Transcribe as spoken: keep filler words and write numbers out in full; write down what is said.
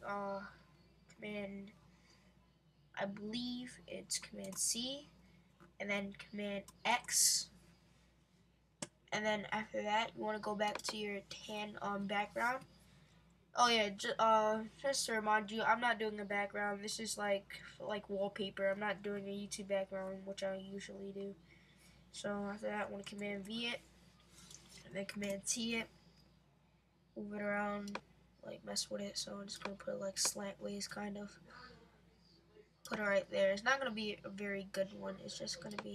uh, command, I believe it's command C, and then command X, and then after that you want to go back to your tan um, background. Oh yeah, just, uh, just to remind you, I'm not doing a background. This is like like wallpaper. I'm not doing a YouTube background, which I usually do. So after that, I want to command V it, and then command T it, move it around, like mess with it. So I'm just gonna put it like slantways, kind of. Put it right there. It's not gonna be a very good one. It's just gonna be